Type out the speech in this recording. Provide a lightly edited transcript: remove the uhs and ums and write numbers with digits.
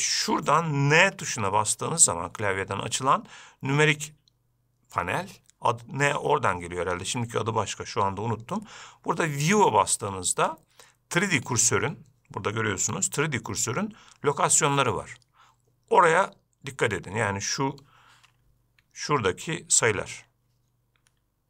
şuradan N tuşuna bastığınız zaman klavyeden açılan nümerik panel, N oradan geliyor herhalde. Şimdiki adı başka, şu anda unuttum. Burada View'a bastığınızda 3D kursörün, burada görüyorsunuz 3D kursörün lokasyonları var. Oraya dikkat edin. Yani şuradaki sayılar.